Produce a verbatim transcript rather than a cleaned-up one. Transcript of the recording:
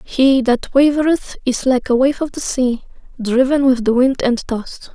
He that wavereth is like a wave of the sea, driven with the wind and tossed.